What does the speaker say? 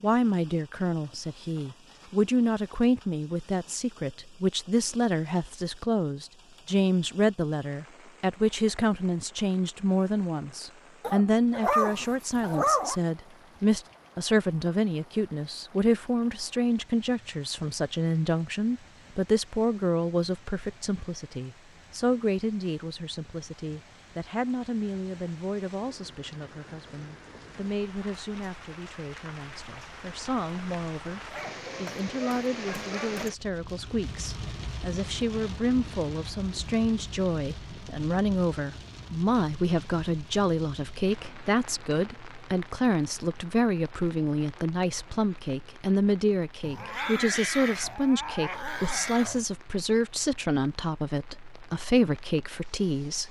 "Why, my dear Colonel," said he, "would you not acquaint me with that secret which this letter hath disclosed?" James read the letter, at which his countenance changed more than once, and then, after a short silence, said, A servant of any acuteness would have formed strange conjectures from such an injunction, but this poor girl was of perfect simplicity. So great indeed was her simplicity, that had not Amelia been void of all suspicion of her husband, the maid would have soon after betrayed her master. Her song, moreover, is interlarded with little hysterical squeaks, as if she were brimful of some strange joy, and running over. "My, we have got a jolly lot of cake, that's good." And Clarence looked very approvingly at the nice plum cake and the Madeira cake, which is a sort of sponge cake with slices of preserved citron on top of it, a favourite cake for teas.